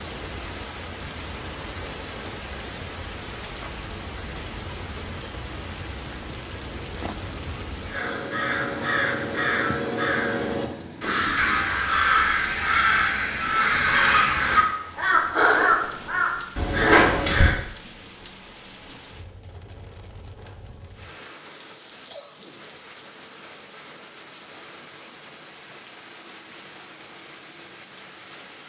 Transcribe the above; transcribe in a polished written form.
(no speech)